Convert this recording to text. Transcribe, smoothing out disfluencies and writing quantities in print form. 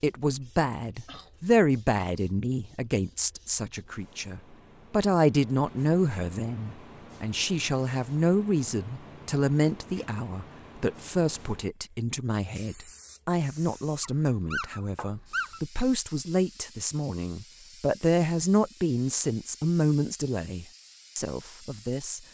It was bad, very bad in me against such a creature. But I did not know her then, and she shall have no reason to lament the hour that first put it into my head. I have not lost a moment, however. The post was late this morning, but there has not been since a moment's delay. Of this,